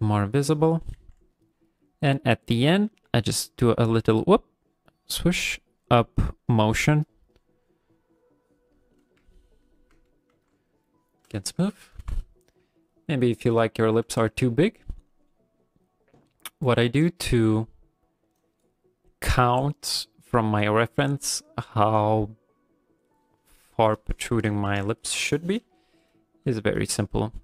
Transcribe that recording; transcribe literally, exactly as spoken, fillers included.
more visible. And at the end, I just do a little whoop, swoosh up motion. Get smooth. Maybe if you like your lips are too big. What I do to count from my reference how far protruding my lips should be is very simple.